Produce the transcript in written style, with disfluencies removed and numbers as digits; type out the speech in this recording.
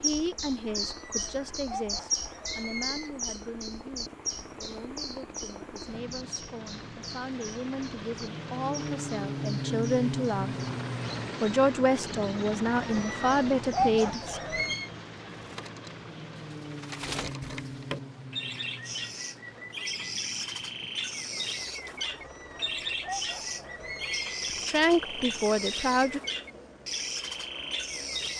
He and his could just exist, and the man who had been in youth the lonely victim of his neighbor's scorn had found a woman to give him all herself and children to love. For George Westall was now in the far better paid shrank before the proud